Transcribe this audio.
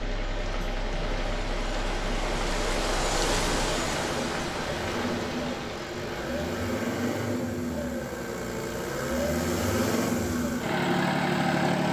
(no speech)